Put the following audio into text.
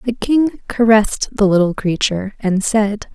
The king caressed the little creature and said,